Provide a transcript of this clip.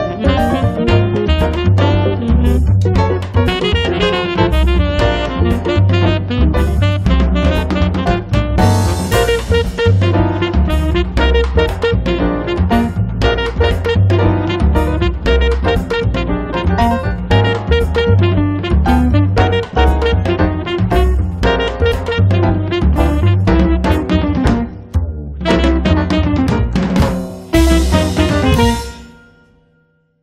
(no speech)